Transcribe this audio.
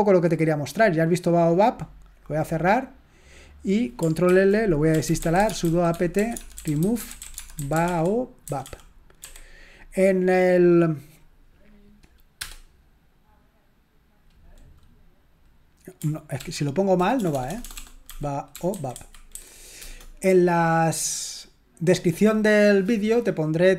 poco lo que te quería mostrar. Ya has visto Baobab, lo voy a cerrar y control L, lo voy a desinstalar, sudo apt remove Baobab. En el no, es que si lo pongo mal no va, Baobab. En la descripción del vídeo te pondré